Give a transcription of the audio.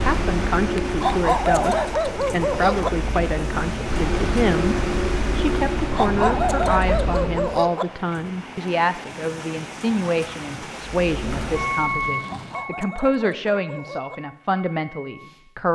half unconsciously to herself, and probably quite unconsciously to him, she kept a corner of her eye upon him all the time. Enthusiastic over the insinuation and persuasion of this composition, the composer showing himself in a fundamentally